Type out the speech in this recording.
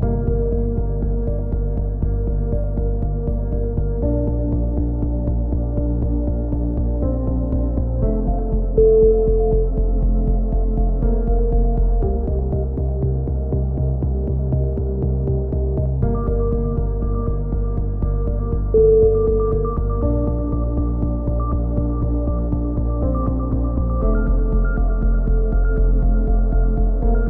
(no speech)